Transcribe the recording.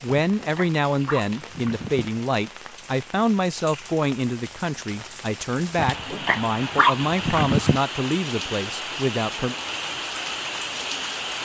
When, every now and then, in the fading light, I found myself going into the country, I turned back, mindful of my promise not to leave the place without permission.